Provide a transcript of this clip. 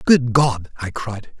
"Good God!" I cried.